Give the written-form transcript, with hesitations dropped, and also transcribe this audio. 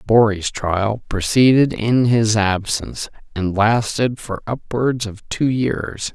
Borri's trial proceeded in his absence and lasted for upwards of 2 years.